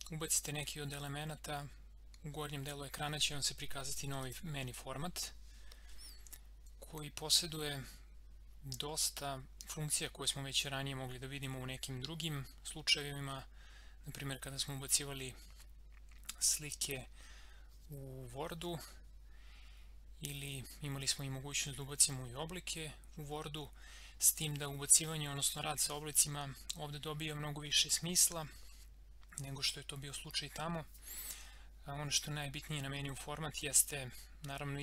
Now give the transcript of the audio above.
ubacite neki od elemenata, u gornjem delu ekrana će vam se prikazati novi menu format koji posjeduje dosta funkcija koje smo već ranije mogli da vidimo u nekim drugim slučajevima, na primjer kada smo ubacivali slike u Wordu ili imali smo i mogućnost da ubacimo i oblike u Wordu, s tim da ubacivanje, odnosno rad sa oblicima ovdje dobija mnogo više smisla nego što je to bio slučaj tamo. Ono što je najbitnije na menu format jeste naravno